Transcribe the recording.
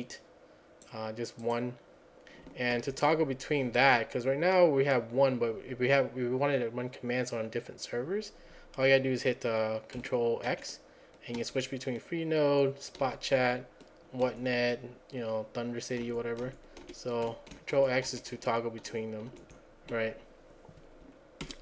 just 1, and to toggle between that, because right now we have 1, but if we wanted to run commands on different servers, all you gotta do is hit Control X, and you can switch between Freenode, SpotChat, Whatnet, Thunder City or whatever. So Control X is to toggle between them, right?